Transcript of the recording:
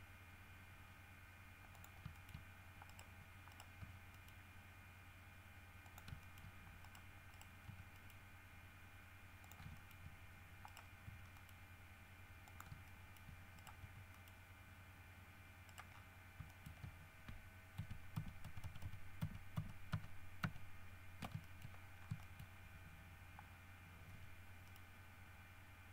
(no speech)